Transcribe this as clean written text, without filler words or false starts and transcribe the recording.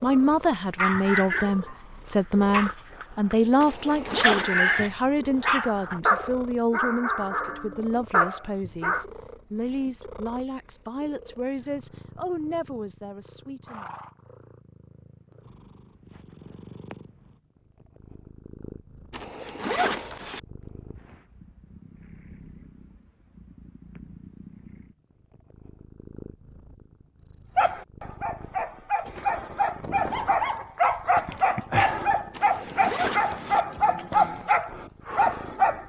"My mother had one made of them," said the man, and they laughed like children as they hurried into the garden to fill the old woman's basket with the loveliest posies. Lilies, lilacs, violets, roses, oh, never was there a sweeter night.